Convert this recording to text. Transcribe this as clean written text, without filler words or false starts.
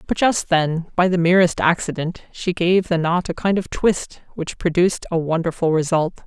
But just then, by the merest accident, she gave the knot a kind of twist, which produced a wonderful result.